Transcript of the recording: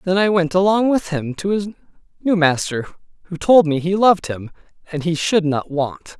Then I went along with him to his new master, who told me he loved him, and he should not want.